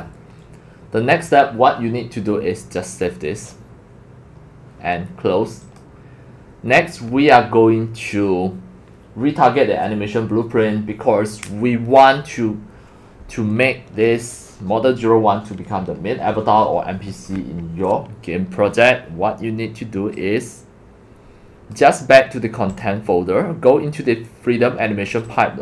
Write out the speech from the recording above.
The next step, what you need to do is just save this and close. Next, we are going to retarget the animation blueprint because we want to make this Model 01 to become the main avatar or NPC in your game project. What you need to do is just back to the content folder, go into the Freedom Animation pipe